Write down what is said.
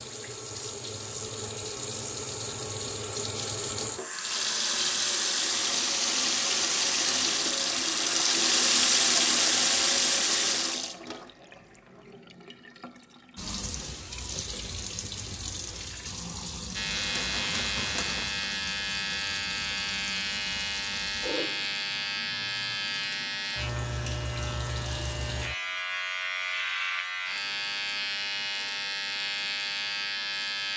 (no speech)